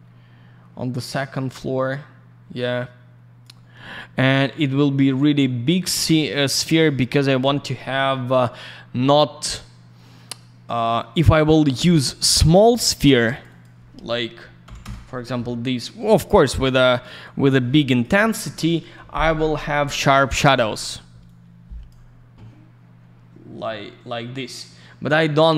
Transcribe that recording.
on the second floor. Yeah, and it will be really big sphere, because I want to have not if I will use small sphere, like for example this, of course with a big intensity, I will have sharp shadows like this. But I don't